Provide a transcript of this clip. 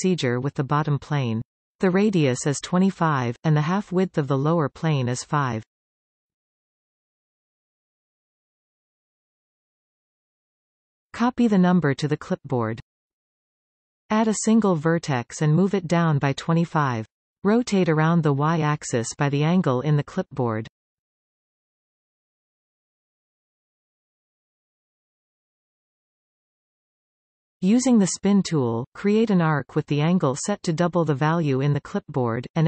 procedure with the bottom plane. The radius is 25, and the half width of the lower plane is 5. Copy the number to the clipboard. Add a single vertex and move it down by 25. Rotate around the y-axis by the angle in the clipboard. Using the spin tool, create an arc with the angle set to double the value in the clipboard, and